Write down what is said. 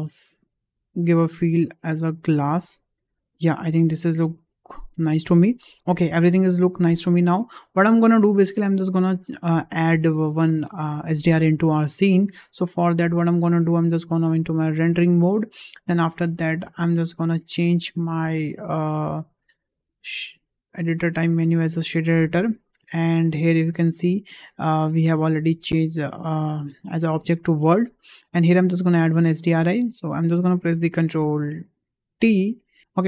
give a feel as a glass. Yeah, I think this is look nice to me. Okay, everything is look nice to me. Now what I'm gonna do, basically I'm just gonna add one SDR into our scene. So for that, what I'm gonna do, I'm just gonna into my rendering mode. Then after that, I'm just gonna change my editor time menu as a shade editor. And here you can see we have already changed as an object to world. And here I'm just gonna add one SDRI. So I'm just gonna press the Ctrl T.